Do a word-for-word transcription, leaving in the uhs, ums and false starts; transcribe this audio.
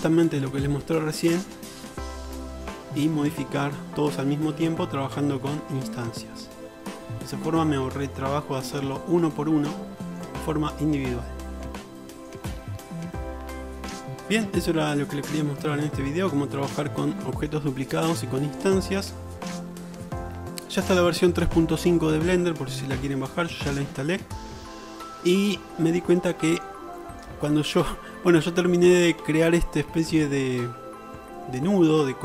Exactamente lo que les mostré recién y modificar todos al mismo tiempo trabajando con instancias. De esa forma me ahorré el trabajo de hacerlo uno por uno de forma individual. Bien, eso era lo que les quería mostrar en este video, cómo trabajar con objetos duplicados y con instancias. Ya está la versión tres punto cinco de Blender, por si la quieren bajar, yo ya la instalé. Y me di cuenta que cuando yo, bueno, yo terminé de crear esta especie de, de nudo, de